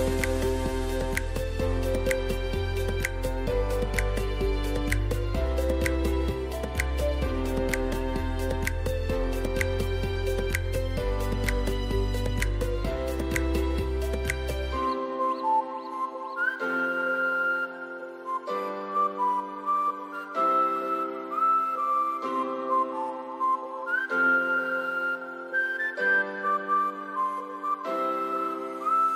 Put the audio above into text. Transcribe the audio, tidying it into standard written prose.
(no speech)